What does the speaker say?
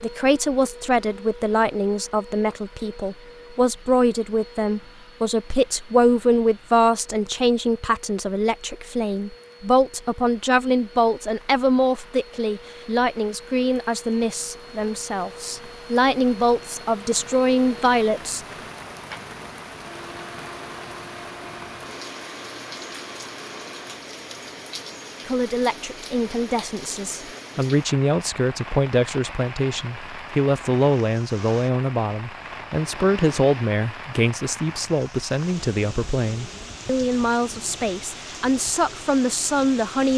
The crater was threaded with the lightnings of the Metal People, was broidered with them, was a pit woven with vast and changing patterns of electric flame. Bolt upon javelin bolt, and ever more thickly, lightnings green as the mists themselves. Lightning bolts of destroying violets. Coloured electric incandescences. On reaching the outskirts of Poindexter's plantation, he left the lowlands of the Leona bottom, and spurred his old mare against the steep slope ascending to the upper plain. 1,000,000 miles of space, and suck from the sun the honey